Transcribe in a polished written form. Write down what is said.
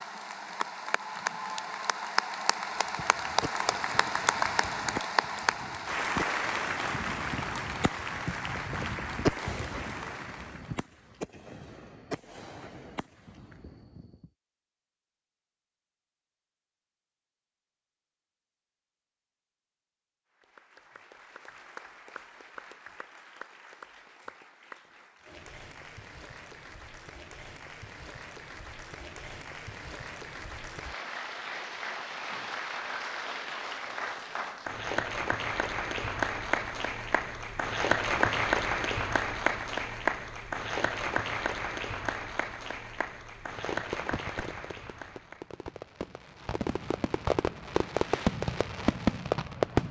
(no speech)